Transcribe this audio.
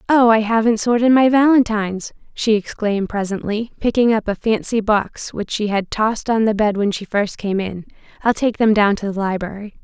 "Oh, I haven't sorted my valentines," she exclaimed presently, picking up a fancy box which she had tossed on the bed when she first came in. "I'll take them down to the library."